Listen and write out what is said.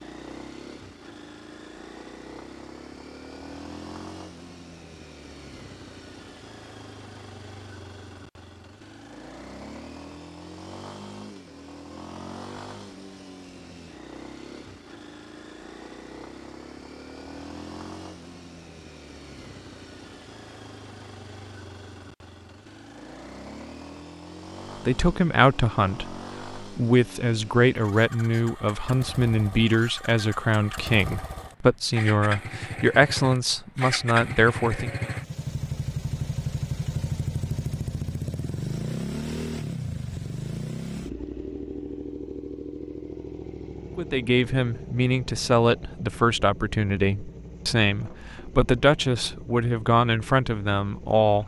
They took him out to hunt, with as great a retinue of huntsmen and beaters as a crowned king. But, Signora, your excellence must not therefore think... what they gave him, meaning to sell it the first opportunity. Same. But the Duchess would have gone in front of them all